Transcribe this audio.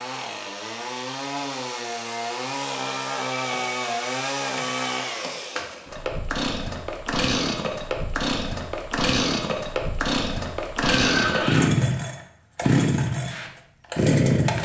(no speech)